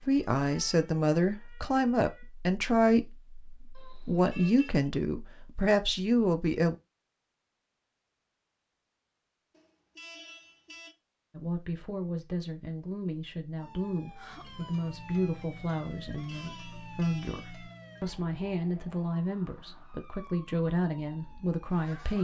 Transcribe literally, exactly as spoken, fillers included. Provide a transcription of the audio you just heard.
"Three Eyes," said the mother, "climb up and try what you can do. Perhaps you will be able What before was desert and gloomy should now bloom with the most beautiful flowers and verdure. Thrust my hand into the live embers, but quickly drew it out again with a cry of pain.